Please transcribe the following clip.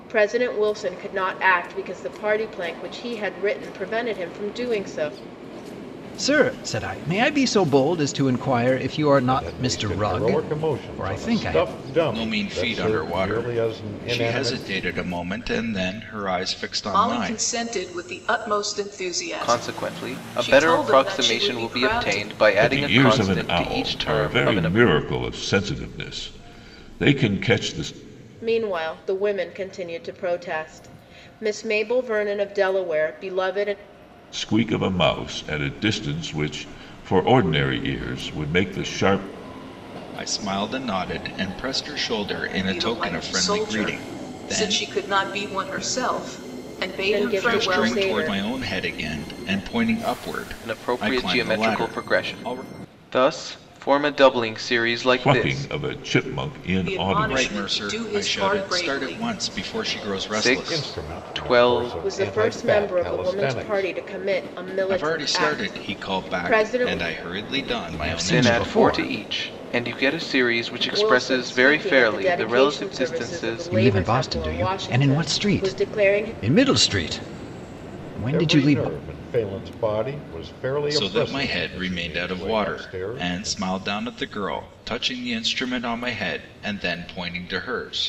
President Wilson could not act because the party plank which he had written prevented him from doing so. "Sir," said I, "may I be so bold as to inquire if you are not Mr. Rugg? For I think I have no mean feet underwater." She hesitated a moment, and then, her eyes fixed on mine. Molly consented with the utmost enthusiasm. Consequently, a better approximation will be obtained by adding a constant to each term of an miracle of sensitiveness. They can catch this. Meanwhile, the women continued to protest. Miss Mabel Vernon of Delaware, beloved and squeak of a mouse at a distance which, for ordinary ears, would make the sharp. I smiled and nodded and pressed her shoulder in a token of friendly greeting. Then, since she could not be one herself, and bade him farewell, gesturing toward my own head again and pointing upward, an appropriate geometrical progression. Thus, form a doubling series like this. Of a chipmunk inaudible. Right, Mercer, I shouted. Start at once before she grows restless. 6, 12, was the first member of the Women's Party to commit a militant I've already started, he called back, and I hurriedly donned my own instrument. Then add 4 to each, and you get a series which expresses very fairly the relative distances. You live in Boston, do you? And in what street? In Middle Street. When did you leave? Phelan's body was fairly so that my head remained out of water, and smiled down at the girl, touching the instrument on my head and then pointing to hers.